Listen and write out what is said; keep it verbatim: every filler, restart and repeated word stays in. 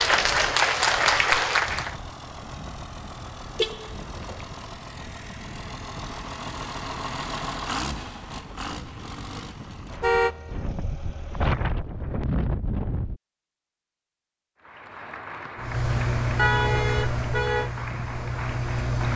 (no speech)